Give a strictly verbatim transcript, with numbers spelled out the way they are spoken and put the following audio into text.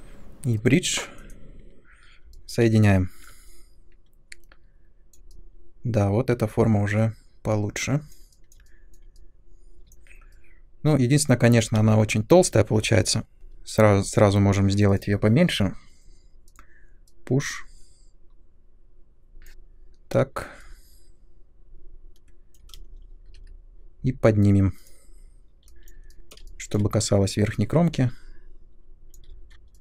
И бридж соединяем. Да, вот эта форма уже получше. Ну, единственное, конечно, она очень толстая получается. Сразу, сразу можем сделать ее поменьше. Push. Так. И поднимем, чтобы касалось верхней кромки.